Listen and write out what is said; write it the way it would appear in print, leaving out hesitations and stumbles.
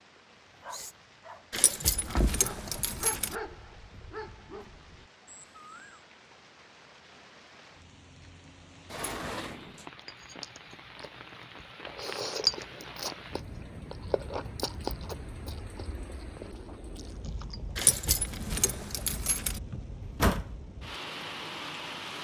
(no speech)